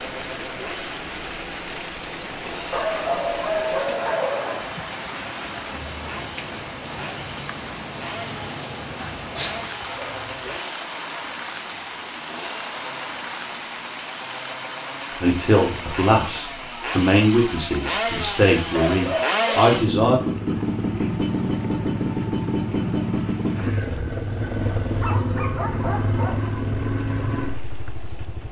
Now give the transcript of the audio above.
Until, at last, the main witnesses to the state were reached. I desired